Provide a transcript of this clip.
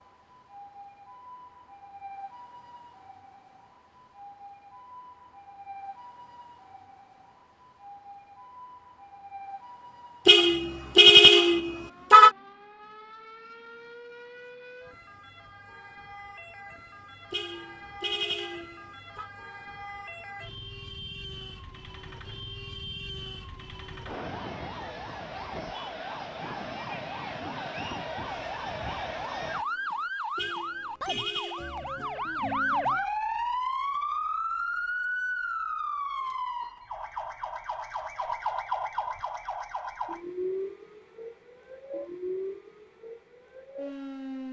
(no speech)